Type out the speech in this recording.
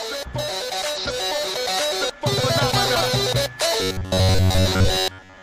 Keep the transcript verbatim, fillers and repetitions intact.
(no speech)